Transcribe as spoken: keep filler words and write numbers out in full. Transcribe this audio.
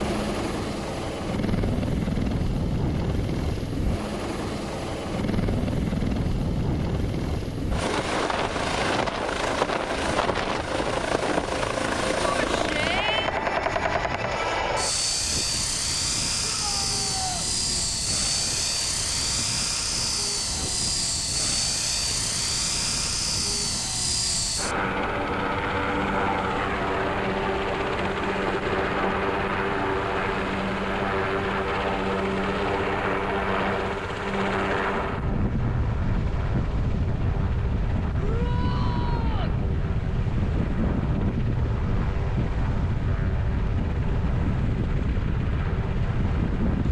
(no speech)